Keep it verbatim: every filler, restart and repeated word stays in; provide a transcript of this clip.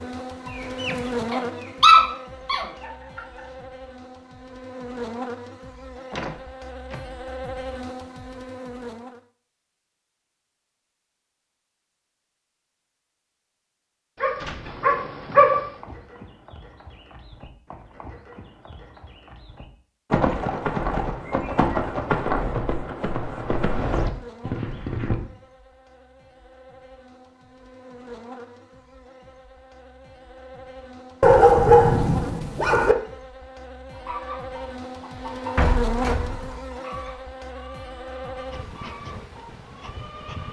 (no speech)